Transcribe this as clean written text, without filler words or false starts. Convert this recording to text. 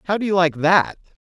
How do you like that?